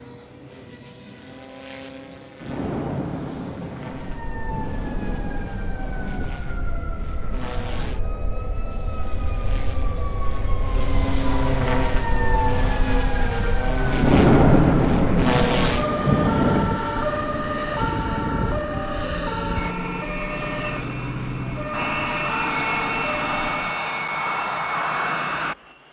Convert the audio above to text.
(no speech)